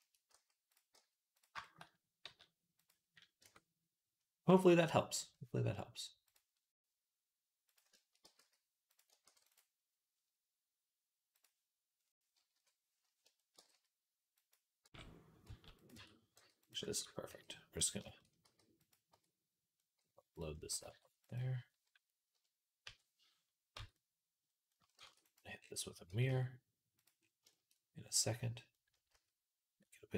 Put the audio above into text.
Hopefully that helps. Hopefully that helps. Actually, this is perfect. I'm just gonna load this up there. Hit this with a mirror in a second.